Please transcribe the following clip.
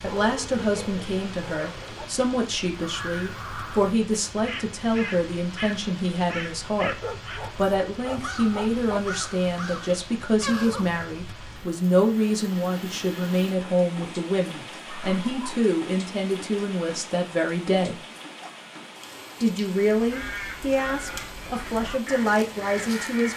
At last her husband came to her, somewhat sheepishly, for he disliked to tell her the intention he had in his heart, but at length he made her understand that just because he was married was no reason why he should remain at home with the women, and he too intended to enlist that very day. "Did you really?" he asked, a flush of delight rising to his